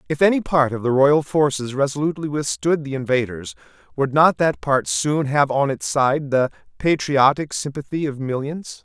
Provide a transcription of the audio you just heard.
If any part of the royal forces resolutely withstood the invaders, would not that part soon have on its side the patriotic sympathy of millions?